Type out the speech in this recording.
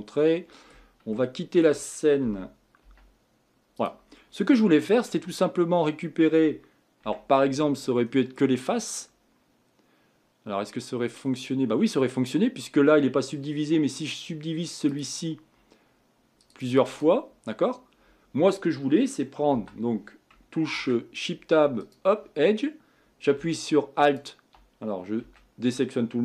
montrer. On va quitter la scène. Voilà. Ce que je voulais faire, c'était tout simplement récupérer... Alors, par exemple, ça aurait pu être que les faces. Alors, est-ce que ça aurait fonctionné? Bah oui, ça aurait fonctionné, puisque là, il n'est pas subdivisé. Mais si je subdivise celui-ci plusieurs fois, d'accord? Moi, ce que je voulais, c'est prendre, donc, touche Shift-Tab, hop, Edge. J'appuie sur Alt. Alors, je désélectionne tout le